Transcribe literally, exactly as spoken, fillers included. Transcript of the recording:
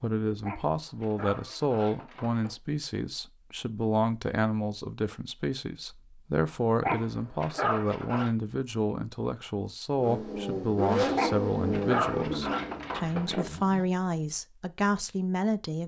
but it is impossible that a soul, one in species, should belong to animals of different species. Therefore, it is impossible that one individual intellectual soul should belong to several individuals. Tones with fiery eyes, a ghastly melody